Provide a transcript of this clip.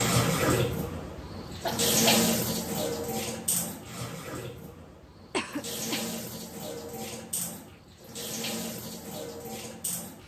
(no speech)